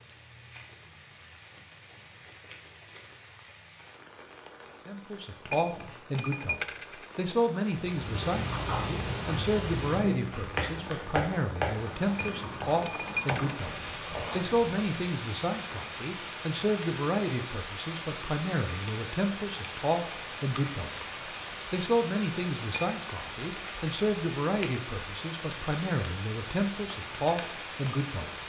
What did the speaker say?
Temples of awe and good health. They sold many things besides food and served a variety of purposes, but primarily they were temples of awe and good health. They sold many things besides coffee and served a variety of purposes, but primarily they were temples of awe and good health. They sold many things besides coffee and served a variety of purposes, but primarily they were temples of awe and good health.